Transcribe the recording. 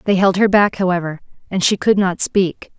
They held her back, however, and she could not speak.